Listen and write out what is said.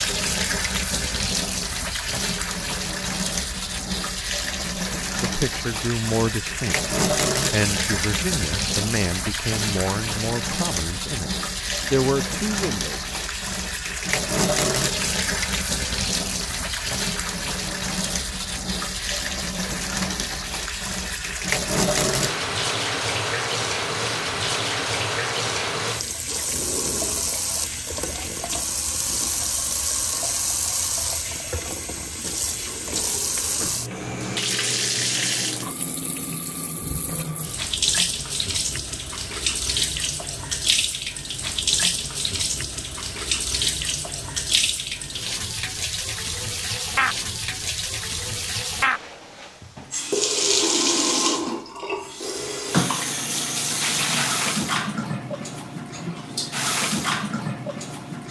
The picture grew more distinct, and to Virginia the man became more and more prominent in it. There were 2 windows.